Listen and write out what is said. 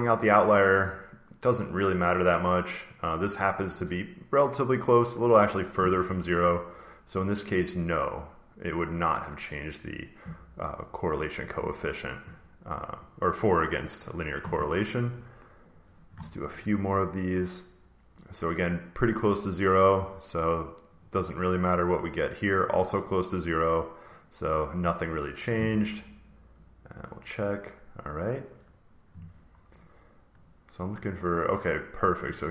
out the outlier doesn't really matter that much. This happens to be relatively close, a little actually further from 0. So in this case, no, it would not have changed the correlation coefficient, or for against a linear correlation. Let's do a few more of these. So again, pretty close to 0, so it doesn't really matter what we get here. Also close to 0, so nothing really changed. And we'll check. All right. So I'm looking for, okay, perfect. So